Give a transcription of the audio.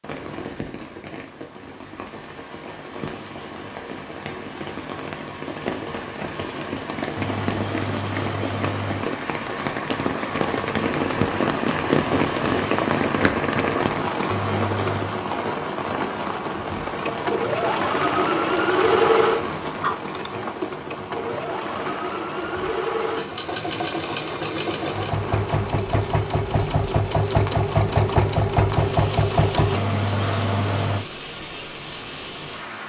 (no speech)